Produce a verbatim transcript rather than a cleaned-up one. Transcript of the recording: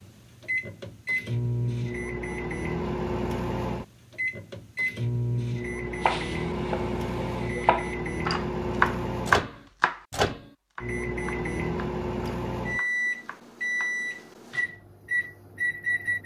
(no speech)